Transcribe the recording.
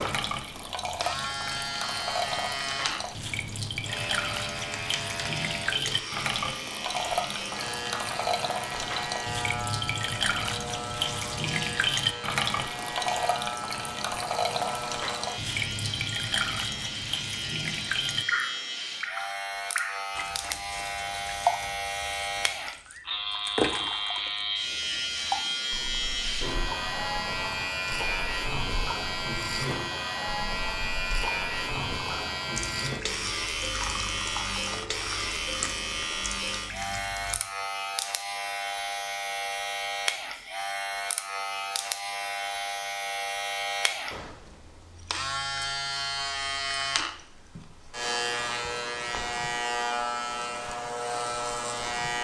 (no speech)